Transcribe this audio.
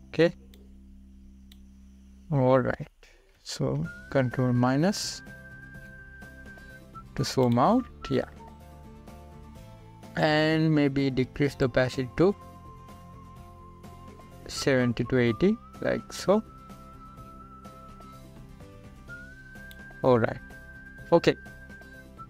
Okay, all right, so control minus to zoom out here, and maybe decrease the opacity to 70 to 80 like so. All right, okay,